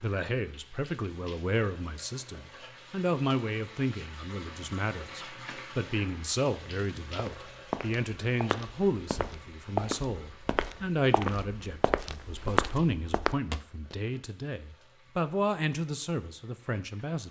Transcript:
De la Haye is perfectly well aware of my system, and of my way of thinking on religious matters, but being himself very devout, he entertains a holy sympathy for my soul, and I do not object to his postponing his appointment from day to day. Bavois entered the service of the French ambassador.